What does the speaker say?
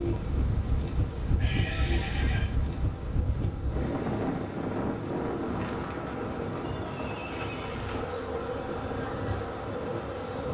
(no speech)